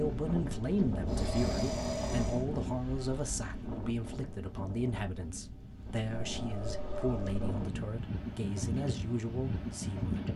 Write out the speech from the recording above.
open and flame them to fury, then all the horrors of a sack will be inflicted upon the inhabitants. There she is, poor lady on the turret, gazing as usual seaward.